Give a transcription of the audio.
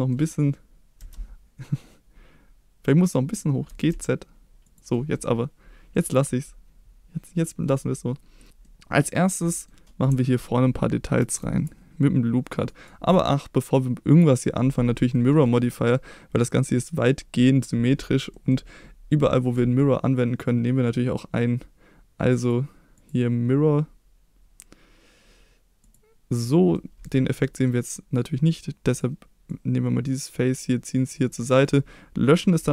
Noch ein bisschen. Vielleicht muss noch ein bisschen hoch. GZ. So, jetzt aber. Jetzt lasse ich es. Jetzt lassen wir es so. Als erstes machen wir hier vorne ein paar Details rein. Mit dem Loop Cut. Aber ach, bevor wir irgendwas hier anfangen, natürlich ein Mirror Modifier, weil das Ganze hier ist weitgehend symmetrisch und überall, wo wir einen Mirror anwenden können, nehmen wir natürlich auch ein. Also hier Mirror. So, den Effekt sehen wir jetzt natürlich nicht, deshalb nehmen wir mal dieses Face hier, ziehen es hier zur Seite, löschen es dann